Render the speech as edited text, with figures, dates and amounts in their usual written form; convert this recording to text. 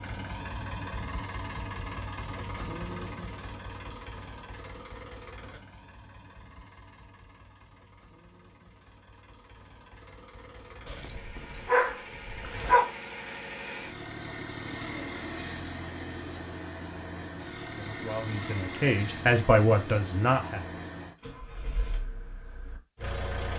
While he's in the cage, as by what does not happen.